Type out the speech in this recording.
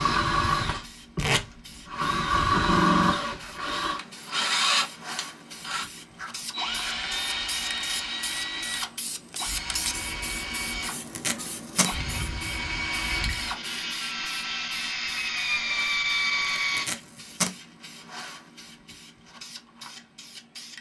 (no speech)